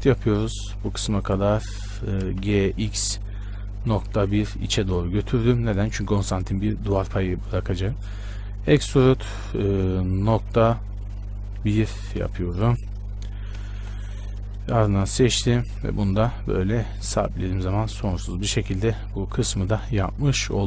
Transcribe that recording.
yapıyoruz bu kısma kadar. GX nokta 1 içe doğru götürdüm. Neden? Çünkü 10 santim bir duvar payı bırakacağım. Extrude nokta 1 yapıyorum. Ardından seçtim ve bunu da böyle sabitlediğim zaman sonsuz bir şekilde bu kısmı da yapmış oldum.